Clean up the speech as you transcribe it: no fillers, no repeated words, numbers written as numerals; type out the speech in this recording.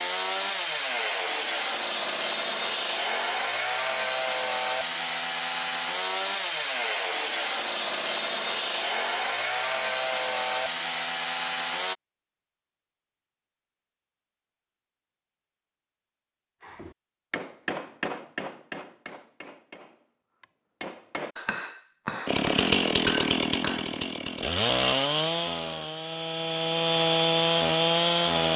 (no speech)